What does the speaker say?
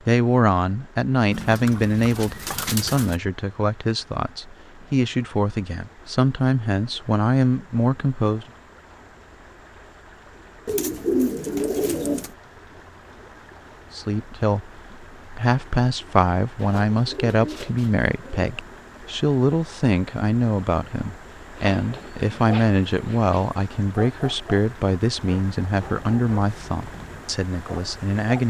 Day wore on. At night, having been enabled in some measure to collect his thoughts, he issued forth again. Some time hence, when I am more composed, sleep till 5:30, when I must get up to be married, Peg. She'll little think I know about him, and, if I manage it well, I can break her spirit by this means and have her under my thumb, said Nicholas, in an agony